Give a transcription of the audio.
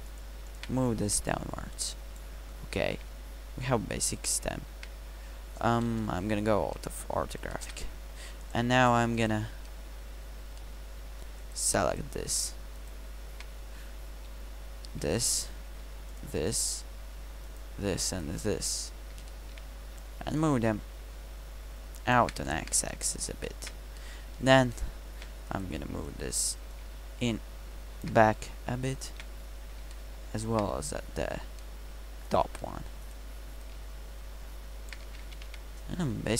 move this downwards. Okay, we have basic stem. I'm gonna go out of orthographic, and now I'm gonna select this, and this, and move them out on x-axis a bit. Then I'm gonna move this back a bit, as well as at the top one. And I'm basically